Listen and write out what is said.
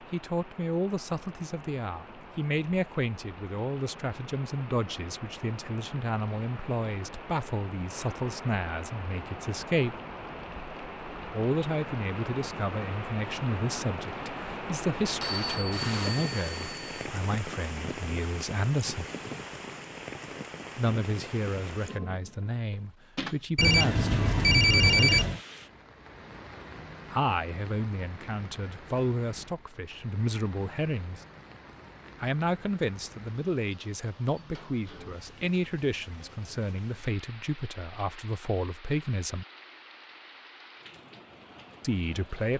He taught me all the subtleties of the art. He made me acquainted with all the stratagems and dodges which the intelligent animal employs to baffle these subtle snares and make its escape. All that I have been able to discover in connection with this subject is the history told me long ago by my friend Niels Andersen. None of his hearers recognized the name, which he pronounced with tender emotion. I have only encountered vulgar stockfish and miserable herrings. I am now convinced that the Middle Ages have not bequeathed to us any traditions concerning the fate of Jupiter after the fall of paganism. To play